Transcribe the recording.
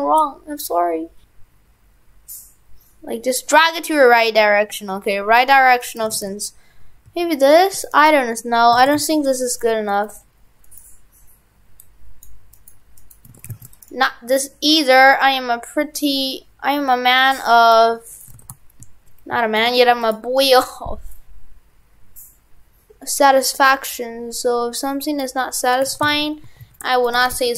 wrong. I'm sorry. Like, just drag it to your right direction, okay? Right direction of since. Maybe this? I don't know. I don't think this is good enough. Not this either. I am a man of, not a man yet, I'm a boy of satisfaction. So if something is not satisfying, I will not say